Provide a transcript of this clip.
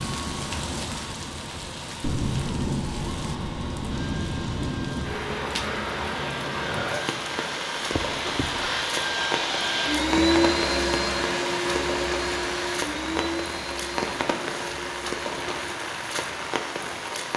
(no speech)